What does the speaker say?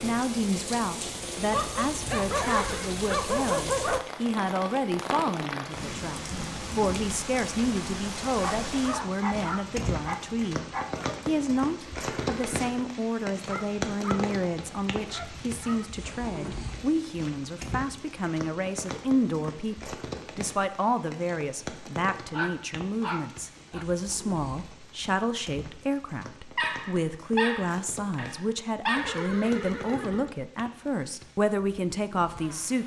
now deems Ralph that as for a trap of the wood arrows, he had already fallen into the trap, for he scarce needed to be told that these were men of the dry tree. He is not of the same order as the laboring myriads on which he seems to tread. We humans are fast becoming a race of indoor people. Despite all the various back-to-nature movements, it was a small, shuttle-shaped aircraft with clear glass sides, which had actually made them overlook it at first. Whether we can take off these suits